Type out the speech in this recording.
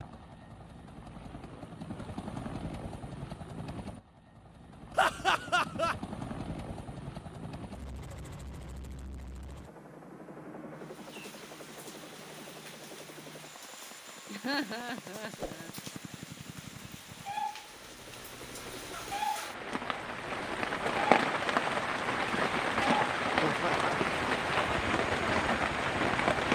(no speech)